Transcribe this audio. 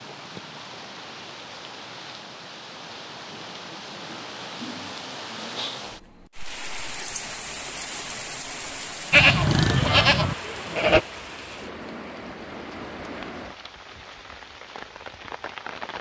(no speech)